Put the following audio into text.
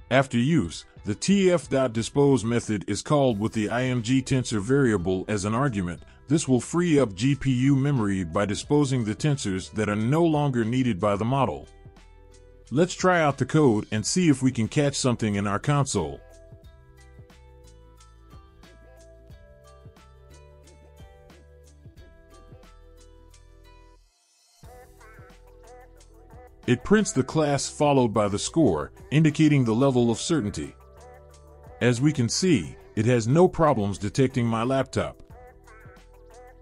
After use, the TF.dispose method is called with the ing tensor variable as an argument. This will free up GPU memory by disposing the tensors that are no longer needed by the model. Let's try out the code and see if we can catch something in our console. It prints the class followed by the score, indicating the level of certainty. As we can see, it has no problems detecting my laptop.